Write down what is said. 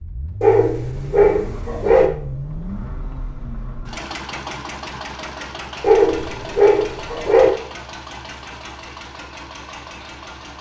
(no speech)